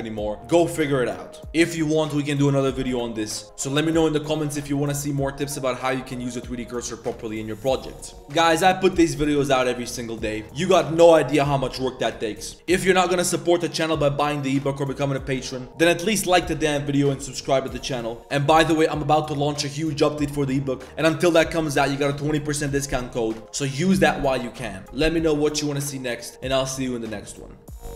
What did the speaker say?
anymore. Go figure it out. If you want, we can do another video on this. So let me know in the comments if you want to see more tips about how you can use a 3D cursor properly in your project. Guys, I put these videos out every single day. You got no idea how much work that takes. If you're not going to support the channel by buying the ebook or becoming a patron, then at least like the damn video and subscribe to the channel. And by the way, I'm about to launch a huge update for the ebook, and until that comes out, you got a 20% discount code, so use that while you can. Let me know what you want to see next, and I'll see you in the next one.